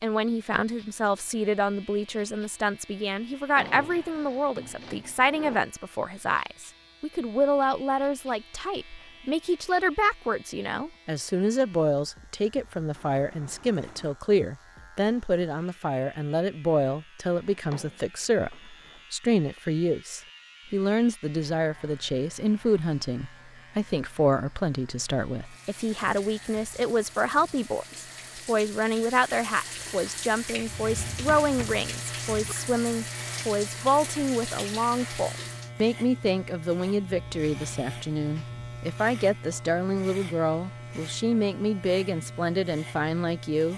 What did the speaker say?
And when he found himself seated on the bleachers and the stunts began, he forgot everything in the world except the exciting events before his eyes. We could whittle out letters like type. Make each letter backwards, you know. As soon as it boils, take it from the fire and skim it till clear. Then put it on the fire and let it boil till it becomes a thick syrup. Strain it for use. He learns the desire for the chase in food hunting. I think 4 are plenty to start with. If he had a weakness, it was for healthy boys. Boys running without their hats, boys jumping, boys throwing rings, boys swimming, boys vaulting with a long pole. Make me think of the winged victory this afternoon. If I get this darling little girl, will she make me big and splendid and fine like you?